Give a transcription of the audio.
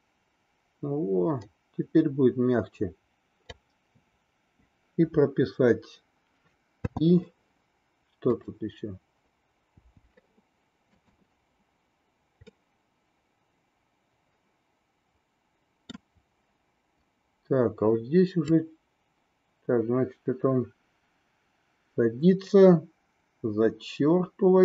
О, теперь будет мягче. И прописать. И что тут еще? Так, а вот здесь уже, так, значит, это он садится, зачеркивает.